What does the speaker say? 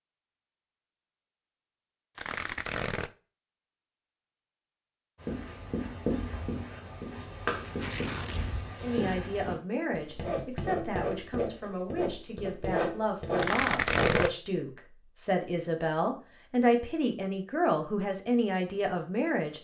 Any idea of marriage except that which comes from a wish to give back love for love, Witch Duke," said Isabel, "and I pity any girl who has any idea of marriage